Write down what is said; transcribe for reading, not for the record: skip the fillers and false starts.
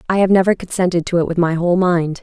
I have never consented to it with my whole mind.